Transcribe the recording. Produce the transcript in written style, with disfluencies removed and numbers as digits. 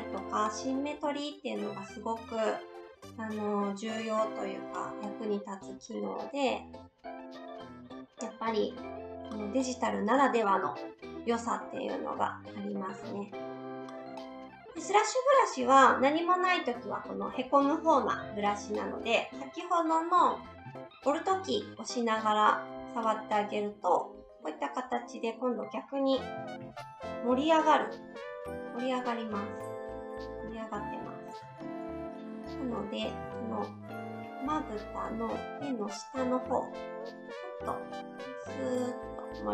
とかシンメトリーっていうのがすごく重要というか役に立つ機能で、やっぱりこのデジタルならではの良さっていうのがありますね。でスラッシュブラシは何もないときはこのへこむ方なブラシなので、先ほどのオルトキー押しながら触ってあげると、こういった形で今度逆に盛り上がります。盛り上がってます。なので、このまぶたの目の下の方、ちょっとスーッと盛